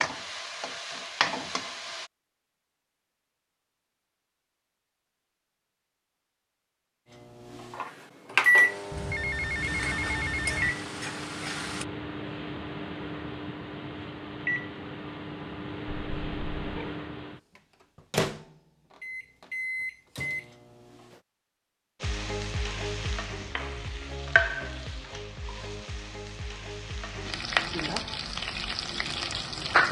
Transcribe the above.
(no speech)